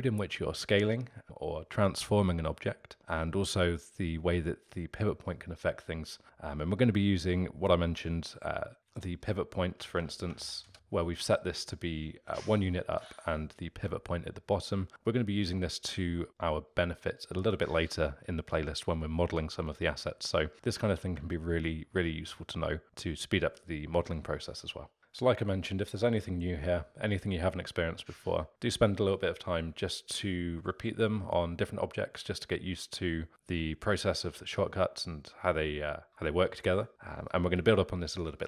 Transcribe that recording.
in which you're scaling or transforming an object, and also the way that the pivot point can affect things. And we're going to be using what I mentioned, the pivot point, for instance, where we've set this to be 1 unit up and the pivot point at the bottom. We're going to be using this to our benefit a little bit later in the playlist when we're modeling some of the assets. So this kind of thing can be really, really useful to know to speed up the modeling process as well. So like I mentioned, if there's anything new here, anything you haven't experienced before, do spend a little bit of time just to repeat them on different objects, just to get used to the process of the shortcuts and how they work together. And we're going to build up on this a little bit